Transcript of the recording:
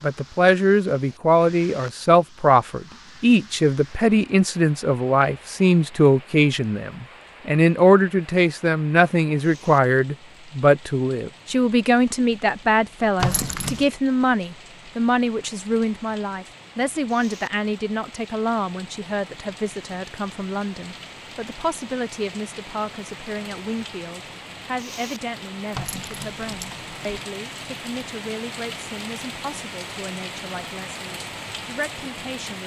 but the pleasures of equality are self-proffered. Each of the petty incidents of life seems to occasion them, and in order to taste them, nothing is required but to live. She will be going to meet that bad fellow, to give him the money which has ruined my life. Leslie wondered that Annie did not take alarm when she heard that her visitor had come from London, but the possibility of Mr. Parker's appearing at Wingfield had evidently never entered her brain. Vaguely, to commit a really great sin was impossible to a nature like Leslie's. Direct temptation